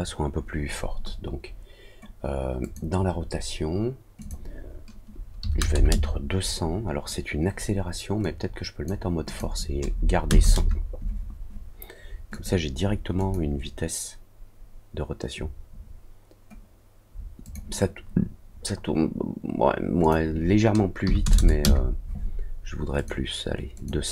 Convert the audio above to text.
soit un peu plus forte. Donc dans la rotation, je vais mettre 200. Alors c'est une accélération, mais peut-être que je peux le mettre en mode force et garder 100. Comme ça j'ai directement une vitesse de rotation. Ça tourne légèrement plus vite, mais je voudrais plus. Allez, 200.